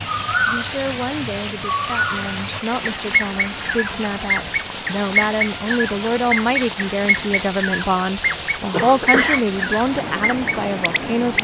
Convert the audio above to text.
"Be sure one day the big fat man, not Mr. Chalmers, did snap out, 'No, madam, only the Lord Almighty can guarantee a government bond. The whole country may be blown to atoms by a volcano